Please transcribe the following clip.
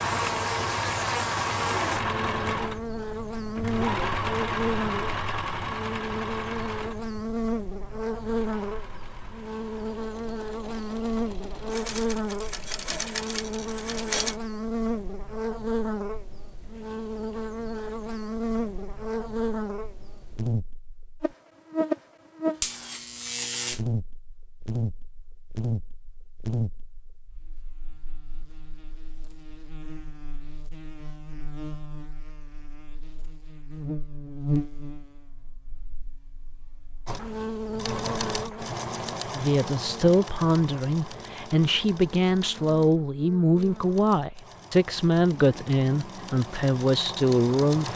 The other still pondering, and she began slowly moving away. 6 men got in, and Peb was still a room